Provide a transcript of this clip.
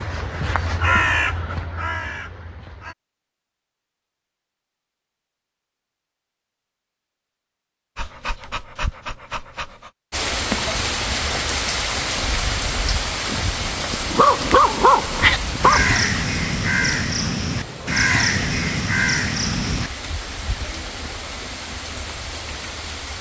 (no speech)